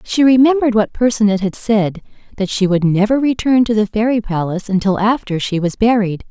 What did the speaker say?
She remembered what Percinet had said, that she would never return to the fairy palace until after she was buried.